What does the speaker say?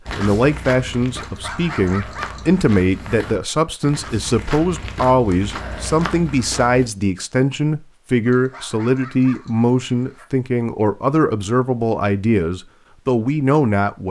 and the like fashions of speaking intimate that the substance is supposed always something besides the extension, figure, solidity, motion, thinking, or other observable ideas, though we know not what